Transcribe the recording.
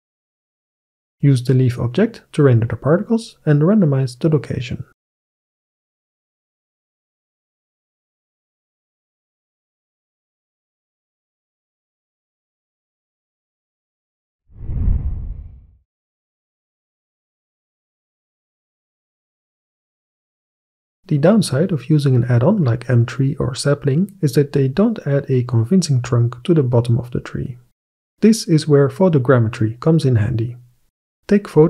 Use the leaf object to render the particles and randomize the location. The downside of using an add-on like M-Tree or Sapling is that they don't add a convincing trunk to the bottom of the tree. This is where photogrammetry comes in handy. Take photos